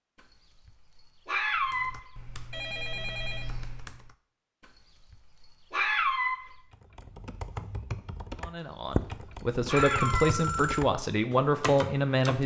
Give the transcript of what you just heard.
On and on, with a sort of complacent virtuosity, wonderful in a man of his